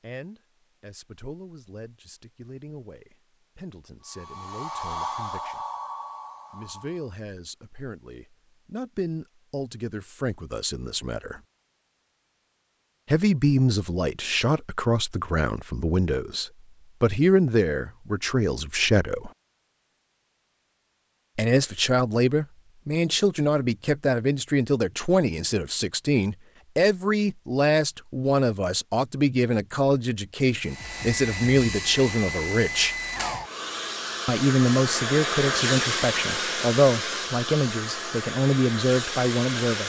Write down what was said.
And, as Spatola was led gesticulating away, Pendleton said in a low tone of conviction, "Miss Vale has, apparently, not been altogether frank with us in this matter." Heavy beams of light shot across the ground from the windows, but here and there were trails of shadow. "And as for child labor, man, children ought to be kept out of industry until they're 20 instead of 16. Every last one of us ought to be given a college education instead of merely the children of the rich." By even the most severe critics of introspection, although, like images, they can only be observed by one observer.